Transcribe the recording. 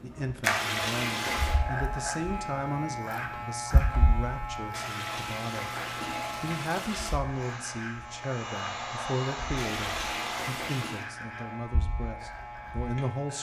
the infant in the womb, and at the same time on his lap was sucking rapturously at the bottle. In a happy somnolent sea of cherubim before their Creator, and infants at their mother's breast, or in the whole